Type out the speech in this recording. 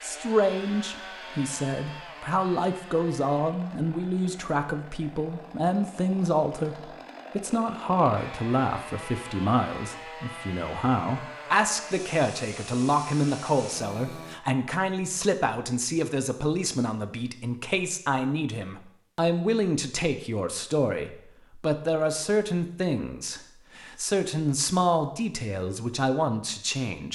"Strange," he said, "how life goes on, and we lose track of people, and things alter. It's not hard to laugh for 50 miles, if you know how." "Ask the caretaker to lock him in the coal cellar, and kindly slip out and see if there's a policeman on the beat in case I need him. I'm willing to take your story, but there are certain things, certain small details which I want to change."